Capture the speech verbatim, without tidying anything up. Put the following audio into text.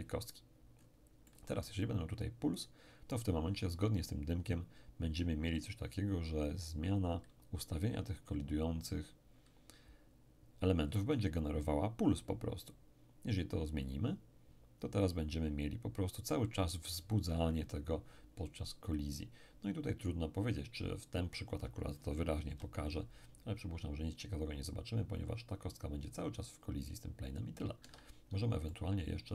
kostki. Teraz, jeżeli będę miał tutaj puls, to w tym momencie zgodnie z tym dymkiem będziemy mieli coś takiego, że zmiana ustawienia tych kolidujących elementów będzie generowała puls po prostu. Jeżeli to zmienimy, to teraz będziemy mieli po prostu cały czas wzbudzanie tego podczas kolizji. No i tutaj trudno powiedzieć, czy w ten przykład akurat to wyraźnie pokaże, ale przypuszczam, że nic ciekawego nie zobaczymy, ponieważ ta kostka będzie cały czas w kolizji z tym planem i tyle. Możemy ewentualnie jeszcze